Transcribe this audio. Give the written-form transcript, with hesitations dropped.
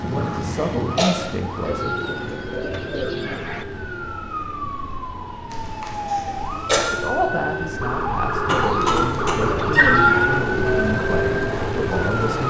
What subtle instinct was it? All that is now past and over. Break the illusion of leaving play. The ball was